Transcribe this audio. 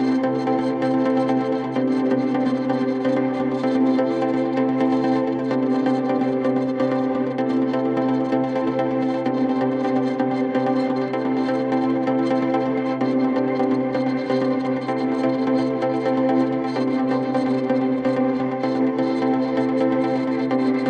(no speech)